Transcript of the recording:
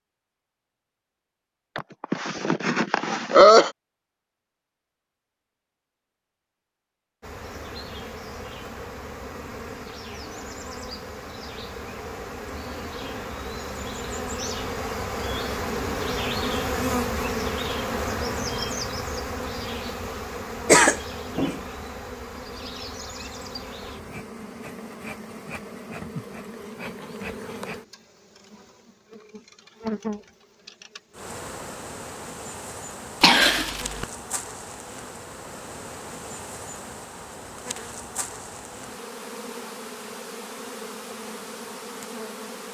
(no speech)